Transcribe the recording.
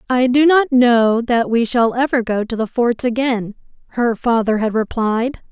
"I do not know that we shall ever go to the forts again," her father had replied.